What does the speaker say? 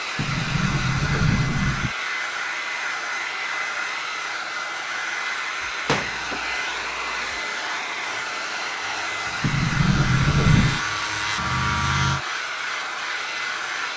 (no speech)